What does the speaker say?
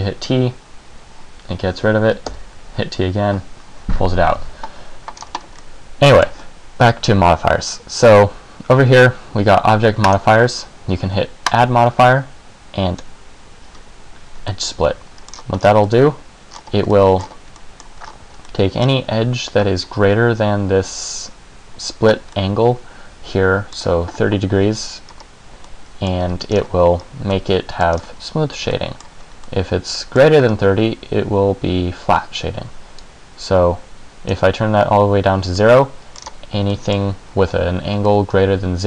hit T, it gets rid of it, hit T again, pulls it out. Anyway, back to modifiers. So over here we got object modifiers. You can hit add modifier and edge split. What that'll do, it will take any edge that is greater than this split angle here, so 30 degrees, and it will make it have smooth shading. If it's greater than 30, it will be flat shading. So if I turn that all the way down to 0, anything with an angle greater than 0